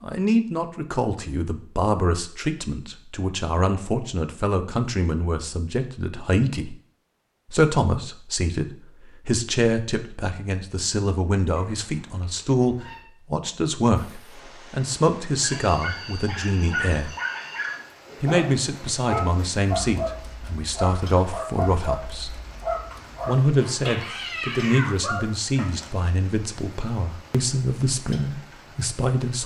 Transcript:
I need not recall to you the barbarous treatment to which our unfortunate fellow countrymen were subjected at Haiti. Sir Thomas, seated, his chair tipped back against the sill of a window, his feet on a stool, watched us work, and smoked his cigar with a dreamy air. He made me sit beside him on the same seat, and we started off for Rothaus. One would have said that the negress had been seized by an invincible power. Racing of the spring, the spiders